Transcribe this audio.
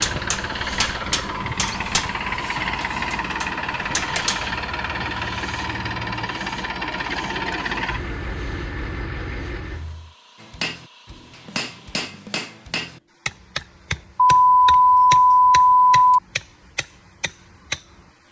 (no speech)